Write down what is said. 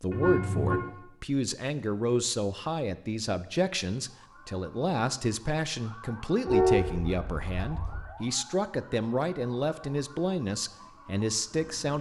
the word for it. Pugh's anger rose so high at these objections, till at last, his passion completely taking the upper hand, he struck at them right and left in his blindness, and his stick sounded